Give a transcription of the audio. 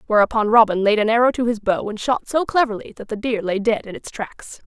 whereupon Robin laid an arrow to his bow and shot so cleverly that the deer lay dead in its tracks.